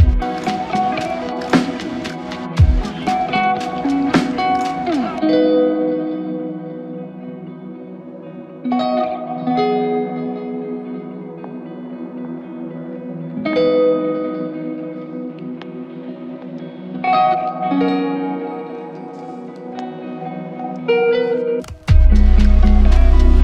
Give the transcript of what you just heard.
(no speech)